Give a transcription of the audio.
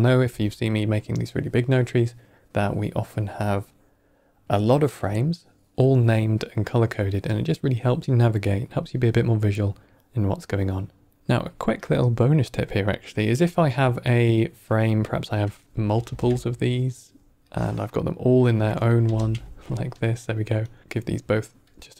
know if you've seen me making these really big node trees that we often have a lot of frames all named and color coded, and it just really helps you navigate, helps you be a bit more visual in what's going on. Now, a quick little bonus tip here actually is if I have a frame, perhaps I have multiples of these and I've got them all in their own one like this. There we go. Give these both just